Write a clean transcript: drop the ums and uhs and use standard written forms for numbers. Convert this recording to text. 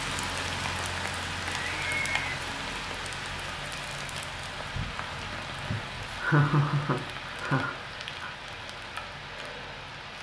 (no speech)